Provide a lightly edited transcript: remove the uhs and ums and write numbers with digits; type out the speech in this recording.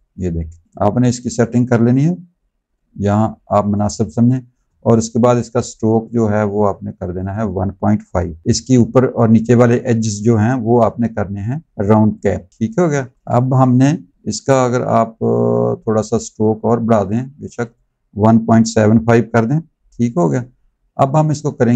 ये देखिए आपने इसकी सेटिंग कर लेनी है जहाँ आप मुनासिब समझें, और उसके बाद इसका स्ट्रोक जो है वो आपने कर देना है 1.5। इसकी ऊपर और नीचे वाले एजेस जो हैं वो आपने करने हैं राउंड कैप। ठीक हो गया। अब हमने इसका अगर आप थोड़ा सा स्ट्रोक और बढ़ा दें, बेशक 1.75 कर दें। ठीक हो गया। अब हम इसको करेंगे